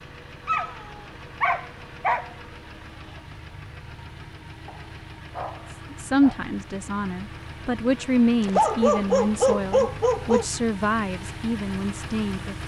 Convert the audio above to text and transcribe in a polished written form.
Sometimes dishonor, but which remains even when soiled, which survives even when stained with